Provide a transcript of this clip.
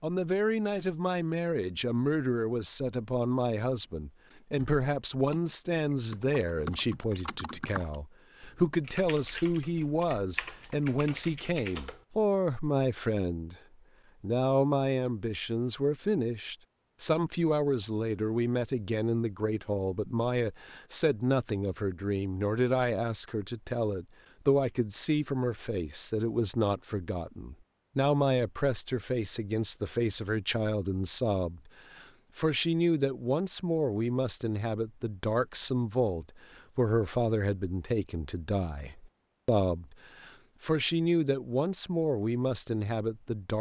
On the very night of my marriage, a murderer was set upon my husband, and perhaps one stands there," and she pointed to Tikal, "who could tell us who he was and whence he came. For, my friend, now my ambitions were finished." Some few hours later we met again in the great hall, but Maya said nothing of her dream, nor did I ask her to tell it, though I could see from her face that it was not forgotten. Now Maya pressed her face against the face of her child and sobbed, for she knew that once more we must inhabit the darksome vault where her father had been taken to die.